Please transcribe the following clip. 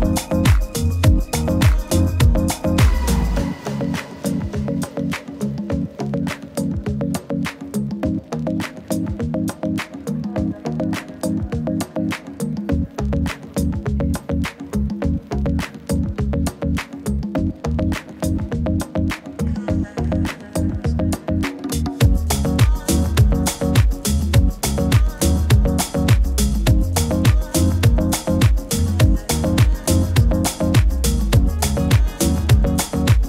(no speech)